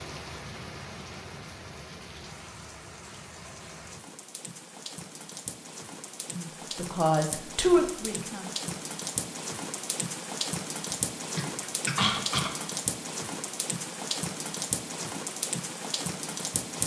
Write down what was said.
To pause 2 or 3 times.